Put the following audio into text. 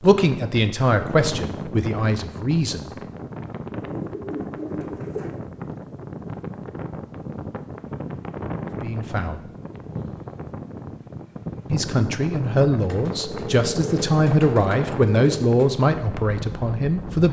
Looking at the entire question with the eyes of reason. Being foul. His country and her laws, just as the time had arrived when those laws might operate upon him for the